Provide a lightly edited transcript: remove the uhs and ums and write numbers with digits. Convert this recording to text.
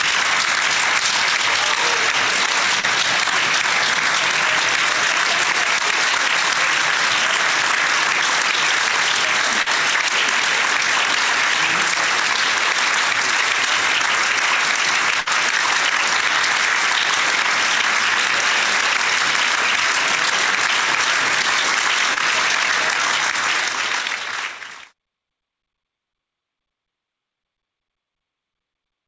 (no speech)